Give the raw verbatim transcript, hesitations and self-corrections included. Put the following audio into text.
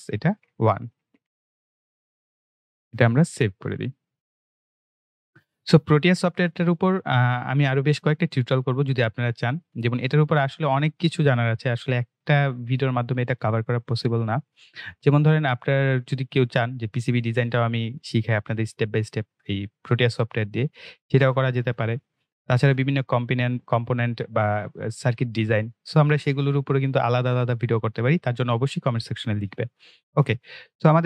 এটা ওয়ান। এটা আমরা সেভ করে দিই। সো প্রোটিয়া সফটওয়্যারটার উপর আমি আরো বেশ কয়েকটা টিউটোরিয়াল করব যদি আপনারা চান। যেমন এটার উপর আসলে অনেক কিছু জানার আছে, আসলে একটা ভিডিওর মাধ্যমে এটা কভার করা পসিবল না। যেমন ধরেন আপনার যদি কেউ চান যে পিসিবি ডিজাইনটাও আমি শিখাই আপনাদের স্টেপ বাই স্টেপ এই প্রোটিয়া সফটওয়্যার দিয়ে, সেটাও করা যেতে পারে। তাছাড়া বিভিন্ন কম্পোনেন্ট কম্পোনেন্ট বা সার্কিট ডিজাইন, সো আমরা সেগুলোর উপরে কিন্তু আলাদা আলাদা ভিডিও করতে পারি। তার জন্য অবশ্যই কমেন্ট সেকশনে লিখবেন। ওকে, সো আমাদের